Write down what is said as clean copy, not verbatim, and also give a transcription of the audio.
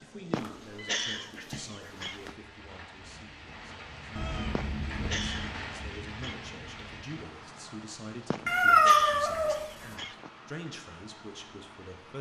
If we knew that there was a church decided in the year 51 to seek there was another church of the Judahists who decided to keep the strange phrase, which was for the